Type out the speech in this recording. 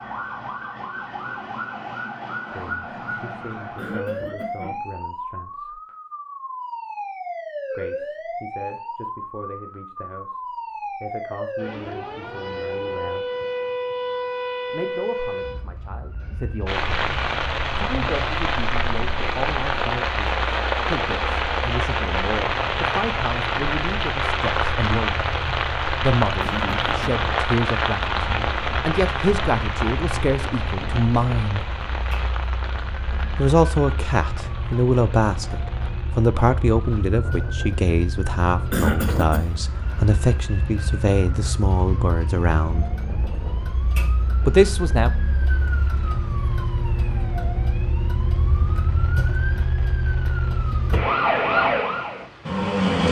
seemed to sound as a soft remonstrance. "Grace," he said, just before they had reached the house, "if it costs me years, you shall marry well." "Make no apologies, my child," said the old man. "To do good is a duty we owe to all our fellow creatures. Take this, and you should know more. The £5 will relieve your distress and worry." The mother indeed shed tears of gratitude, and yet his gratitude was scarce equal to mine. There was also a cat in a willow basket, from the partly opened lid of which she gazed with half-closed eyes, and affectionately surveyed the small birds around. But this was now